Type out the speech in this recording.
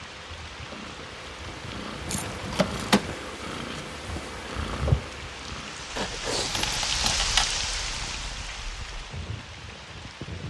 (no speech)